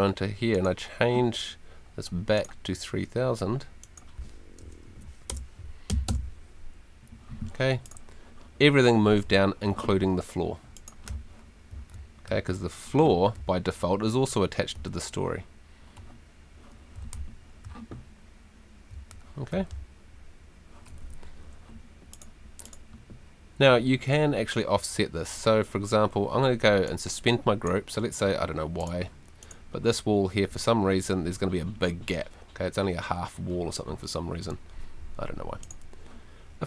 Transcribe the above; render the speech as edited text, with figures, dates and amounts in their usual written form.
Onto here, and I change this back to 3000. Okay, everything moved down, including the floor. Okay, because the floor by default is also attached to the story. Okay. Now you can actually offset this. So for example, I'm going to go and suspend my group. So let's say, I don't know why, but this wall here, for some reason, there's going to be a big gap. Okay, it's only a half wall or something for some reason. I don't know why.